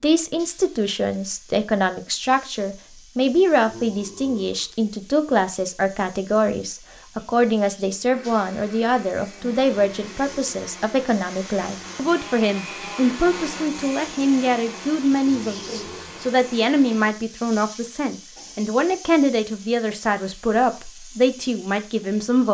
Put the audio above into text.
These institutions, the economic structure, may be roughly distinguished into two classes or categories, according as they serve one or the other of two divergent purposes of economic life. Vote for him, and purposely to let him get a good many votes, so that the enemy might be thrown off the scent, and when a candidate of the other side was put up, they too might give him some votes.